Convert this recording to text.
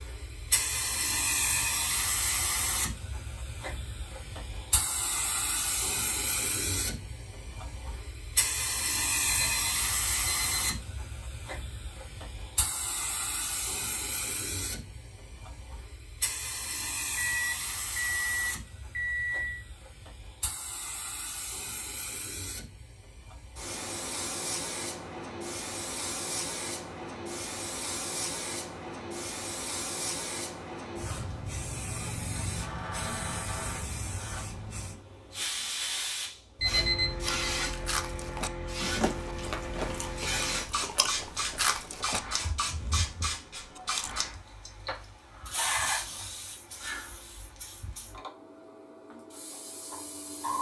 (no speech)